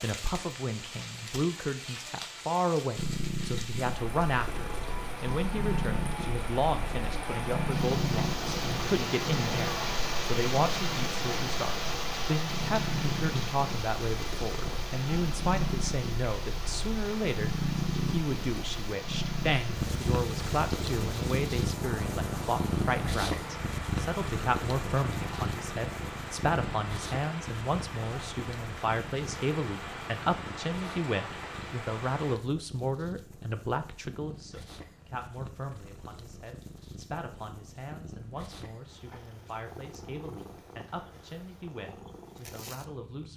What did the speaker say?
Then a puff of wind came and blew Curdken's cat far away, so that he had to run after her. And when he returned, she had long finished putting up her golden locks and couldn't get any air. So they watched his eat till he started. They hadn't heard him talking that way before, and knew in spite of his saying no that sooner or later he would do as she wished. Bang! The door was clapped to, and away they scurried like a flock of frightened rabbits. Settled the cat more firmly upon his head, spat upon his hands, and once more, stooping on the fireplace, gave a leap, and up the chimney he went, with a rattle of loose mortar and a black trickle of soot. The cat more firmly upon his head, spat upon his hands, and once more, stooping on the fireplace, gave a leap, and up the chimney he went, with a rattle of loose